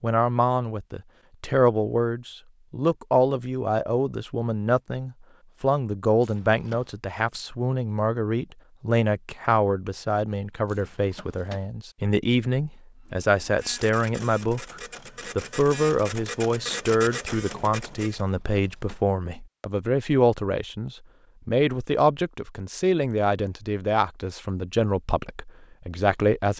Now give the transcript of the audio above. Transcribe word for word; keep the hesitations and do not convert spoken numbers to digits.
when Armand, with the terrible words, "Look, all of you, I owe this woman nothing," flung the gold and banknotes at the half-swooning Marguerite, Lena cowered beside me and covered her face with her hands. In the evening, as I sat staring at my book, the fervor of his voice stirred through the quantities on the page before me. Of a very few alterations, made with the object of concealing the identity of the actors from the general public, exactly as